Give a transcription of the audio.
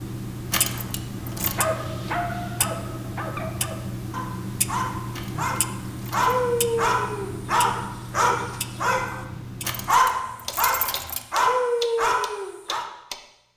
(no speech)